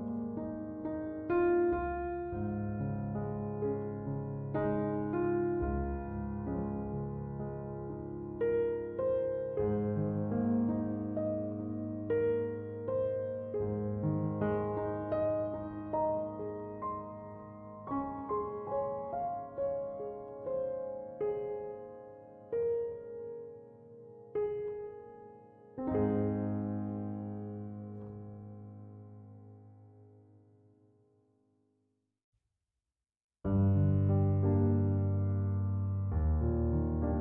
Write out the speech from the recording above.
(no speech)